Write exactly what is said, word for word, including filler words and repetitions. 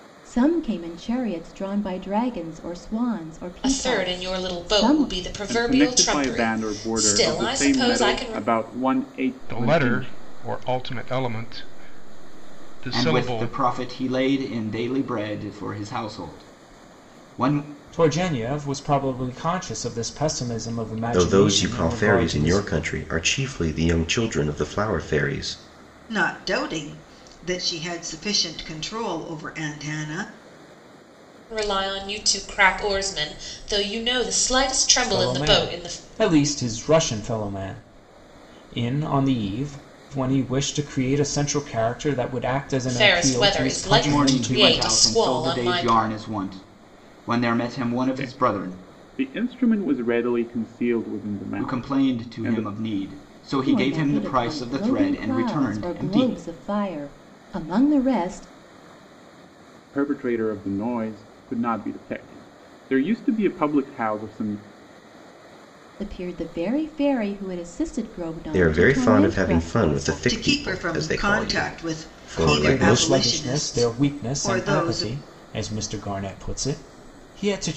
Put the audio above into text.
Some came in chariots drawn by dragons or swans or peacocks. A third in your little boat Some will be the proverbial trumpery. By a band or border Still, of the I same suppose metal, I can... About one eighth the letter, or ultimate element, the and syllable... with the profit he laid in daily bread for his household. One... Turgenev was probably conscious of this pessimism of imagination. Though those you call fairies in your country are chiefly the young children of the flower fairies. Not doubting that she had sufficient control over Aunt Hannah. Rely on you two crack oarsmen, though you know the slightest tremble fellow in the man. boat in the... At least his Russian fellow man. In On the Eve, when he wished to create a central character that would act as an Fairest appeal to his country. Morning to went out and told the day's yarn as wont, when there met him one of his brethren. The instrument was readily concealed within the mouth. Who complained to him of need, so he gave him the price of the thread and returned empty. Of fire. Among the rest, the perpetrator of the noise could not be detected. There used to be a public house of some... appeared the very fairy who had assisted Grobonoi. They are very fond of having fun with the thick to keep her from as they contact with For either like sluggishness, their weakness and apathy, as Mister Garnett puts it, he had to